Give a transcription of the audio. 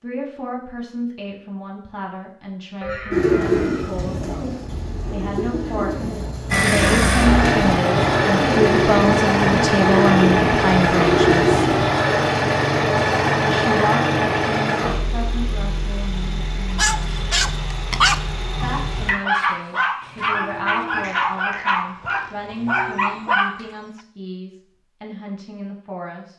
3 or 4 persons ate from one platter and drank from a bowl of milk. They had no fork. They ate from their fingers and threw the bones under the table and the pine branches. She walked up to the pleasant rustle and the back in those days, because they were out of work all the time, running, swimming, leaping on skis, and hunting in the forest.